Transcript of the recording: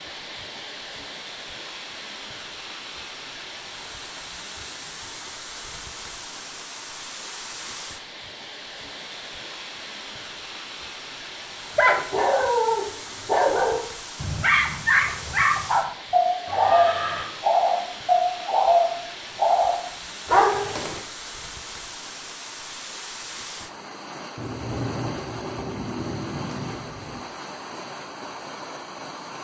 (no speech)